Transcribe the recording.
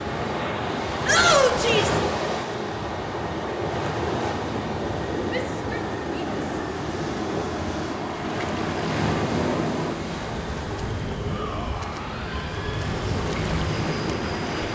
Oh, jeez! This is ridiculous.